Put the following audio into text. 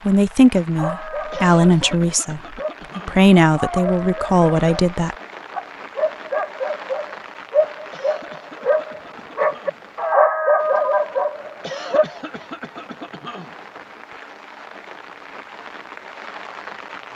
When they think of me, Alan and Teresa, I pray now that they will recall what I did that.